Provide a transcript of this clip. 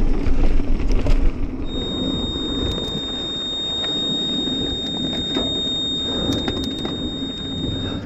(no speech)